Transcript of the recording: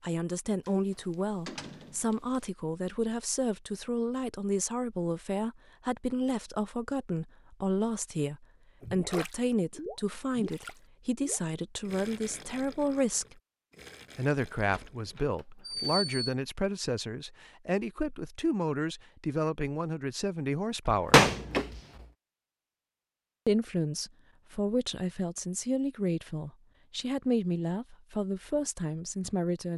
I understand only too well. Some article that would have served to throw light on this horrible affair had been left or forgotten or lost here, and to obtain it, to find it, he decided to run this terrible risk. Another craft was built, larger than its predecessors, and equipped with 2 motors developing 170 horsepower. Influence, for which I felt sincerely grateful. She had made me laugh for the first time since my return